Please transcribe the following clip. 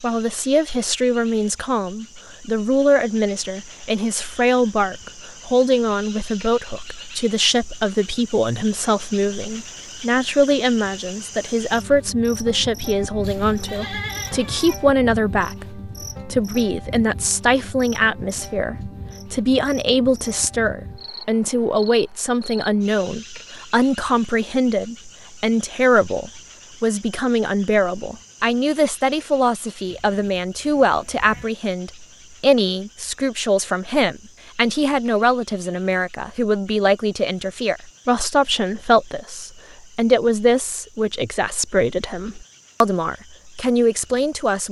While the sea of history remains calm, the ruler administer, in his frail bark, holding on with a boat hook to the ship of the people and himself moving, naturally imagines that his efforts move the ship he is holding on to keep one another back, to breathe in that stifling atmosphere, to be unable to stir, and to await something unknown, uncomprehended, and terrible, was becoming unbearable. I knew the steady philosophy of the man too well to apprehend any scruples from him, and he had no relatives in America who would be likely to interfere. Rostopchín felt this, and it was this which exasperated him. Valdemar, can you explain to us